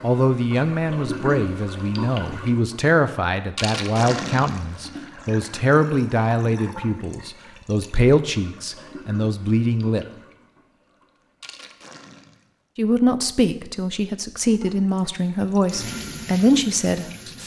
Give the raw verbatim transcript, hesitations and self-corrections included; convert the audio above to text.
Although the young man was brave, as we know, he was terrified at that wild countenance, those terribly dilated pupils, those pale cheeks, and those bleeding lips. She would not speak till she had succeeded in mastering her voice, and then she said,